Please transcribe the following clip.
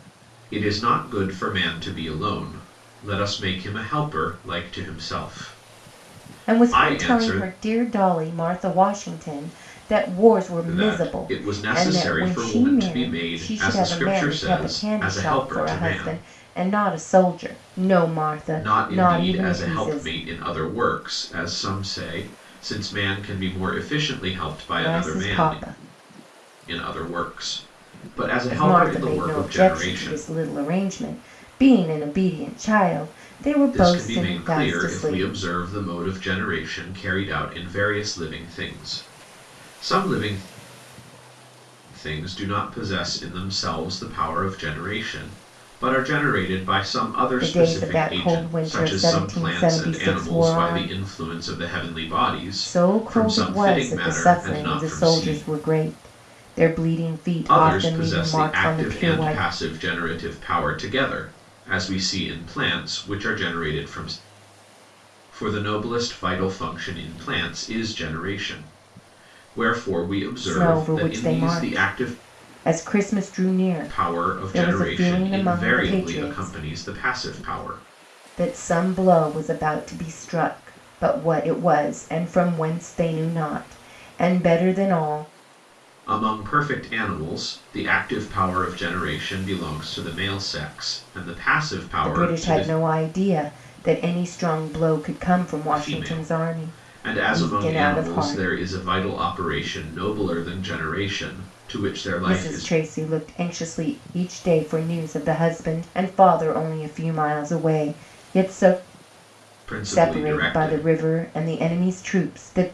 It is not good for man to be alone. Let us make him a helper like to himself. And was he telling her dear dolly, Martha Washington, that wars were miserable, it was necessary for a woman to be made, as the Scripture says, as a helper to man, and not a soldier? No, Martha, not indeed as a helpmate in other works, as some say, since man can be more efficiently helped by another man in other works, but as a helper in the work of generation. This little arrangement, being an obedient child, they were both sitting fast asleep. This can be made clear if we observe the mode of generation carried out in various living things. Some living things do not possess in themselves the power of generation, but are generated by some other specific agent, such as some plants and animals by the influence of the heavenly bodies, from some fitting matter and not from seed. Were great. Their bleeding feet often possess the active and passive generative power together, as we see in plants which are generated from seed. For the noblest vital function in plants is generation. Wherefore we observe that in these the active as Christmas drew near, power of generation invariably accompanies the passive power. That some blow was about to be struck, but what it was, and from whence they knew not, and better than all. Among perfect animals, the active power of generation belongs to the male sex, and the passive power to the British had no idea that any strong blow could come from Washington's army. And as among animals there is a vital operation nobler than generation, to which their life is... Mrs. Tracy looked anxiously each day for news of the husband and father only a few miles away, yet so separated by the river and the enemy's troops that